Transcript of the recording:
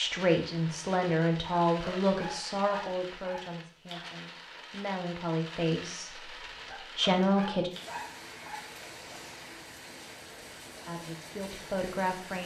straight and slender and tall, with a look of sorrowful reproach on his handsome, melancholy face. General Kitchener had his gilt photograph frame